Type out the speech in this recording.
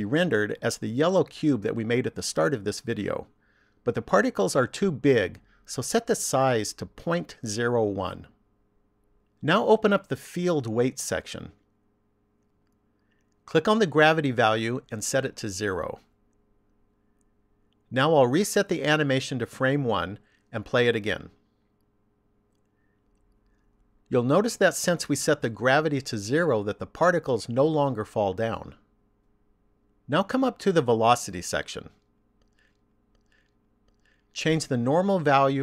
be rendered as the yellow cube that we made at the start of this video. But the particles are too big, so set the size to 0.01. Now open up the field weight section. Click on the gravity value and set it to 0. Now I'll reset the animation to frame 1 and play it again. You'll notice that since we set the gravity to 0 that the particles no longer fall down. Now come up to the velocity section. Change the normal value